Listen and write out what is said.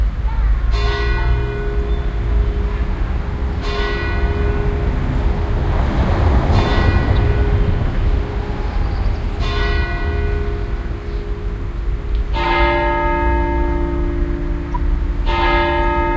(no speech)